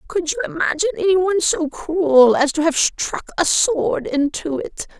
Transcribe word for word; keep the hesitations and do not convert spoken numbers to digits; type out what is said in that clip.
Could you imagine anyone so cruel as to have struck a sword into it?